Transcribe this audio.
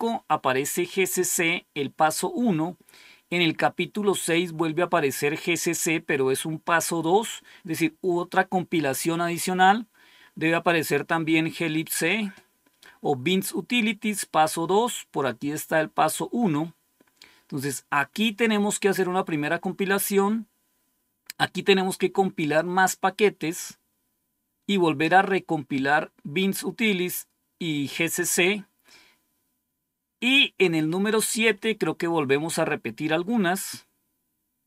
5 aparece GCC, el paso 1. En el capítulo 6 vuelve a aparecer GCC, pero es un paso 2, es decir, otra compilación adicional. Debe aparecer también glibc o Beans Utilities, paso 2. Por aquí está el paso 1. Entonces aquí tenemos que hacer una primera compilación. Aquí tenemos que compilar más paquetes y volver a recompilar Beans Utilities y GCC. Y en el número 7 creo que volvemos a repetir algunas.